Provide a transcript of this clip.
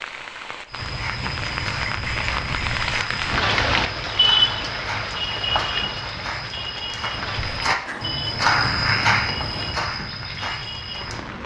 (no speech)